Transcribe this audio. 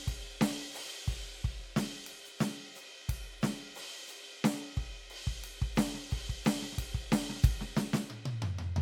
(no speech)